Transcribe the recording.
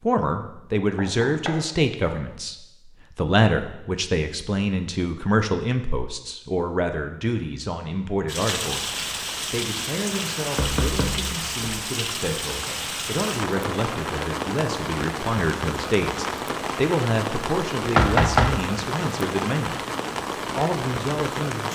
Former, they would reserve to the state governments. The latter, which they explain into commercial imposts, or rather duties on imported articles, they declare themselves willing to concede to the federal. It ought to be recollected that if less will be required from the states, they will have proportionately less means to answer the demand. All of these